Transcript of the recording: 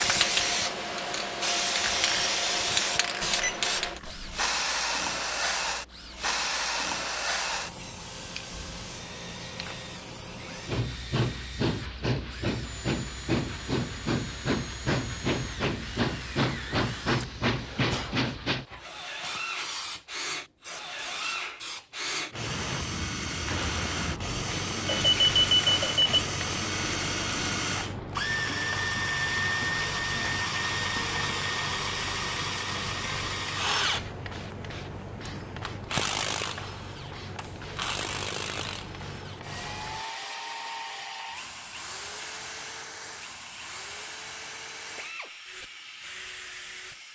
(no speech)